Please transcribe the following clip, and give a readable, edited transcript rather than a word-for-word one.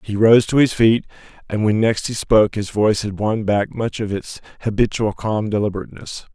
He rose to his feet, and when next he spoke, his voice had won back much of its habitual calm deliberateness.